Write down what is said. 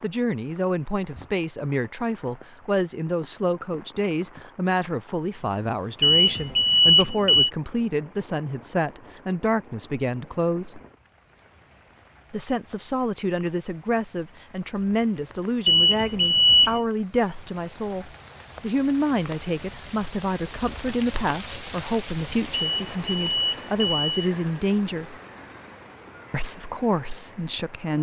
The journey, though in point of space a mere trifle, was, in those slow coach days, a matter of fully 5 hours' duration, and before it was completed the sun had set, and darkness began to close. The sense of solitude under this aggressive and tremendous delusion was agony, hourly death to my soul. The human mind, I take it, must have either comfort in the past or hope in the future, he continued. Otherwise it is in danger. Of course, and shook hands